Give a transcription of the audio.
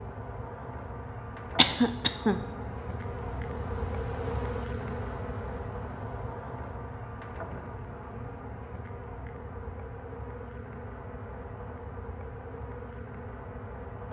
(no speech)